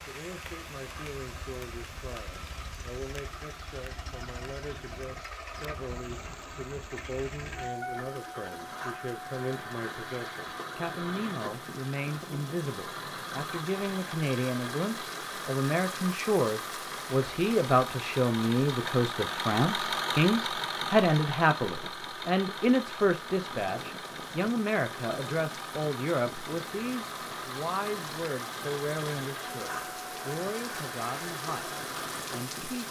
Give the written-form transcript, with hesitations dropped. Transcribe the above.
To illustrate my feelings toward this product, I will make extracts from my letters addressed severally to Mr. Bowden and another friend, which have come into my possession. Captain Nemo remained invisible. After giving the Canadian a glimpse of American shores, was he about to show me the coast of France? Kings had ended happily, and in its first dispatch, young America addressed old Europe with these wise words so rarely understood. Glory to God in high, and peace